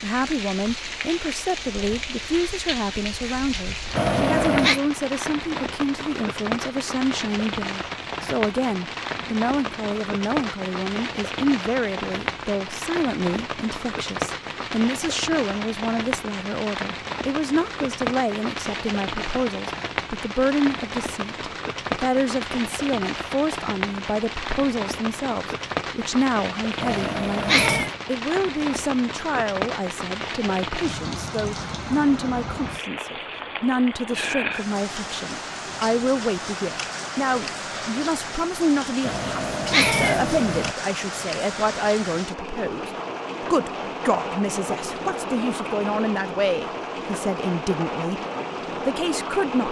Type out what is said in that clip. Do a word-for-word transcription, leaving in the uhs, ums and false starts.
The happy woman imperceptibly diffuses her happiness around her. She has an influence that is something akin to the influence of a sunshiny day. So again, the melancholy of a melancholy woman is invariably, though silently, infectious. And Missus Sherwin was one of this latter order. It was not his delay in accepting my proposals, but the burden of deceit, the fetters of concealment forced on me by the proposals themselves, which now hung heavy on my heart. It will be some trial, I said, to my patience, though none to my constancy, none to the strength of my affection. I will wait to hear. Now, you must promise me not to be uh, offended, I should say, at what I am going to propose. Good God, Missus S., what's the use of going on in that way? He said indignantly. The case could not